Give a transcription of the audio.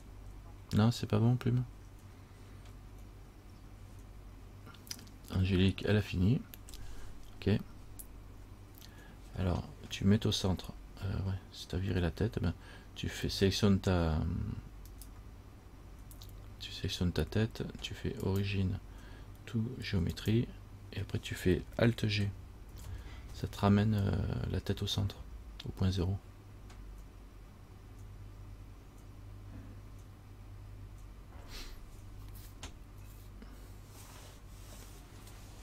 Non, c'est pas bon, Plume. Angélique, elle a fini. Ok. Alors, tu mets au centre. Ouais, si tu as viré la tête, ben, tu sélectionnes ta tête, tu fais origine, tout, géométrie, et après tu fais Alt G. Ça te ramène la tête au centre, au point 0.